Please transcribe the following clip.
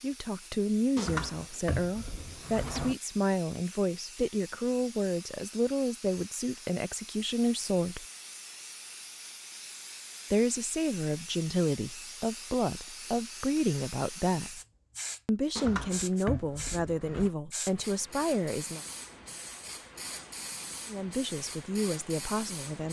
"You talk to amuse yourself," said Earle. That sweet smile and voice fit your cruel words as little as they would suit an executioner's sword. There is a savor of gentility, of blood, of breeding about that. Ambition can be noble rather than evil, and to aspire is not ambitious with you as the apostle of ambition.